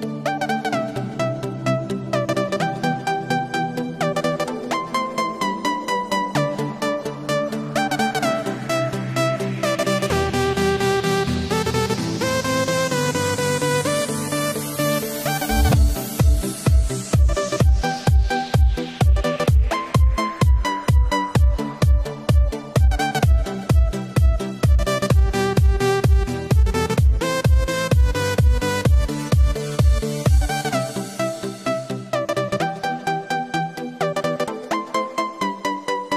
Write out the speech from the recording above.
(no speech)